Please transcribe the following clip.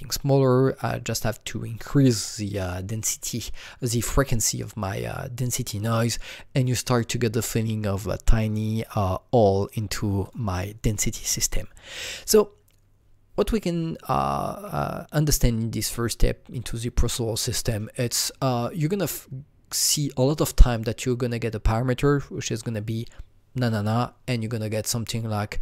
smaller. I just have to increase the density, the frequency of my density noise, and you start to get the feeling of a tiny hole into my density system. So what we can understand in this first step into the processor system, it's you're gonna see a lot of time that you're gonna get a parameter which is gonna be and you're gonna get something like